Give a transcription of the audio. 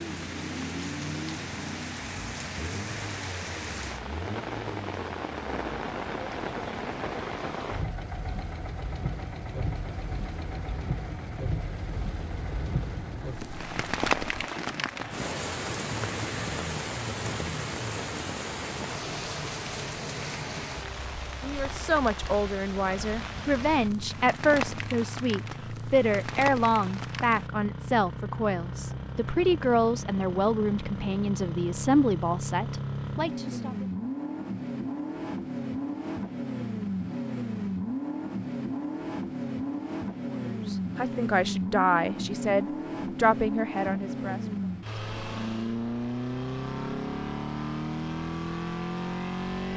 You are so much older and wiser. Revenge, at first though sweet, bitter ere long, back on itself recoils. The pretty girls and their well-groomed companions of the assembly ball set like to stop at "I think I should die," she said, dropping her head on his breast.